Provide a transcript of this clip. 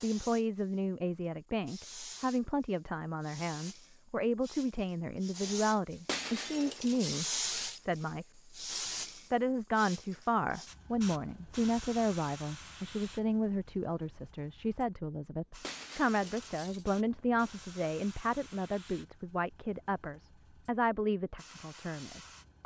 The employees of the New Asiatic Bank, having plenty of time on their hands, were able to retain their individuality. "It seems to me," said Mike, "that it has gone too far." One morning, soon after their arrival, as she was sitting with her 2 elder sisters, she said to Elizabeth, "Comrade Bristow has blown into the office today in patent leather boots with white kid uppers, as I believe the technical term is.